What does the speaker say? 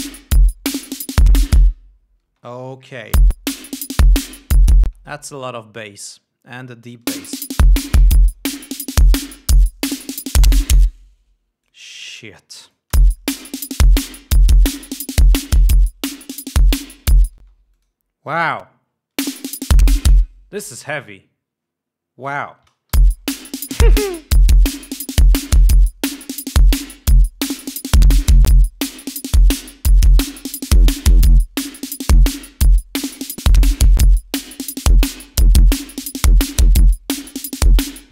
Okay. That's a lot of bass, and a deep bass. Shit. Wow. This is heavy. Wow.